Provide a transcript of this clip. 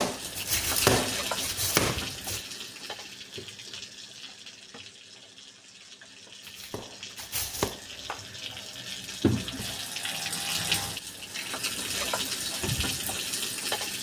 (no speech)